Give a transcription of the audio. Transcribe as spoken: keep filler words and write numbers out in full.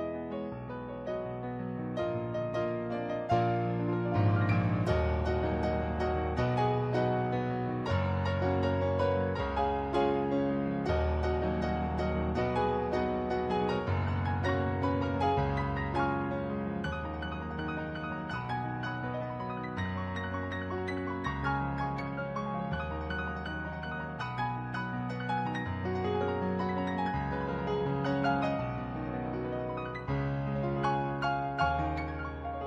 (no speech)